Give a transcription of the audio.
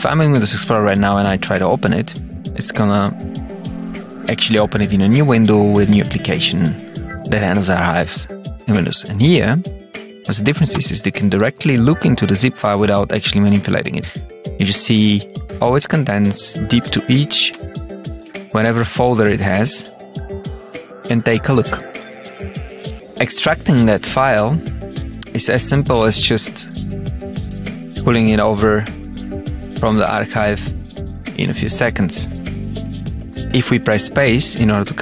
If I'm in Windows Explorer right now and I try to open it, it's gonna actually open it in a new window with a new application that handles archives in Windows. And here, what the difference is they can directly look into the zip file without actually manipulating it. You just see all its contents, deep to each, whatever folder it has, and take a look. Extracting that file is as simple as just pulling it over from the archive in a few seconds. If we press space in order to